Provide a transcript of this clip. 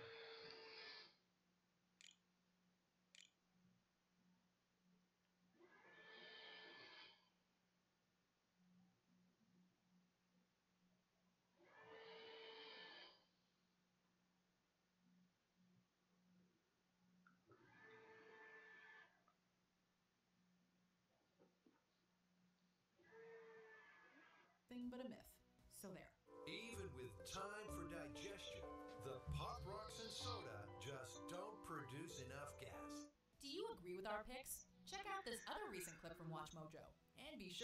But a myth. So there. Even with time for digestion, the Pop Rocks and soda just don't produce enough gas. Do you agree with our picks? Check out this other recent clip from Watch Mojo and be sure